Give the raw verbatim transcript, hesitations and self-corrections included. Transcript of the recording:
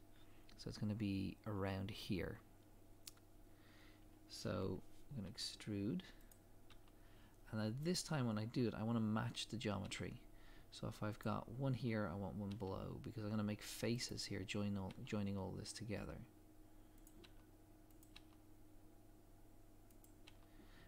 So it's going to be around here. So I'm going to extrude. And now this time when I do it, I want to match the geometry. So if I've got one here, I want one below, because I'm going to make faces here, join all, joining all this together.